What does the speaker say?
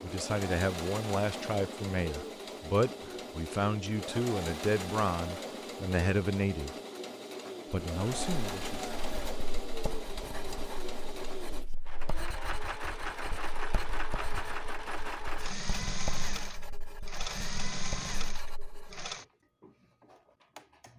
We decided to have one last try for Maya, but we found you two and a dead Ron and the head of a native. But no sooner was she...